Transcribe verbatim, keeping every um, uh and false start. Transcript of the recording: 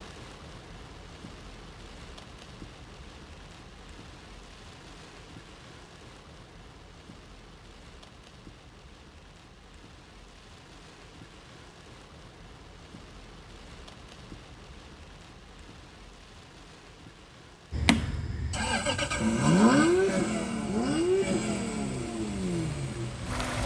(no speech)